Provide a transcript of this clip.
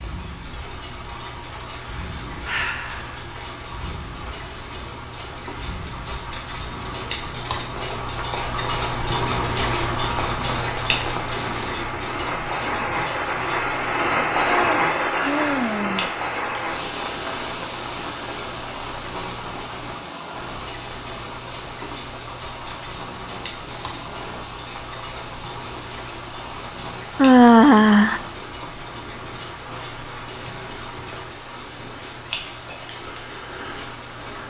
Ah.